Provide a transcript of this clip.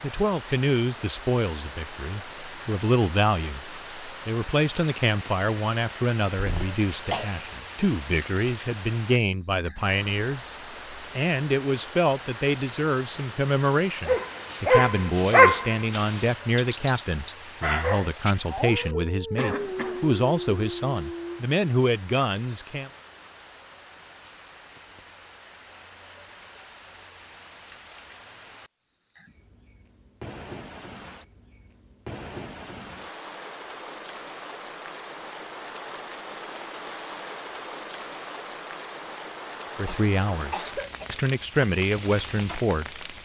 The 12 canoes, the spoils of victory, were of little value. They were placed on the campfire one after another and reduced to ashes. 2 victories had been gained by the pioneers, and it was felt that they deserved some commemoration. The cabin boy was standing on deck near the captain when he held a consultation with his mate, who was also his son. The men who had guns camped. For 3 hours, eastern extremity of Western Port.